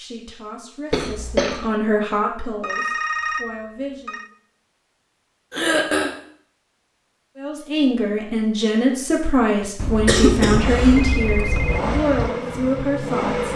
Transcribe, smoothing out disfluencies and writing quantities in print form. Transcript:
She tossed restlessly on her hot pillows while Vision Will's anger and Janet's surprise when she found her in tears whirled through her thoughts.